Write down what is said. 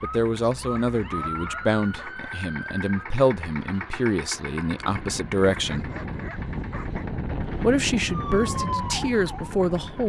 But there was also another duty which bound him and impelled him imperiously in the opposite direction. What if she should burst into tears before the whole